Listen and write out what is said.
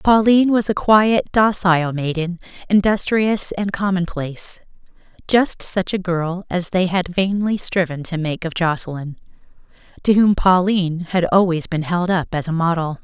Pauline was a quiet, docile maiden, industrious and commonplace. Just such a girl as they had vainly striven to make of Jocelyn, to whom Pauline had always been held up as a model.